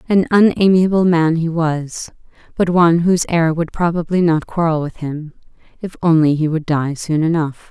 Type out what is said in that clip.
An unamiable man he was, but one whose heir would probably not quarrel with him, if only he would die soon enough.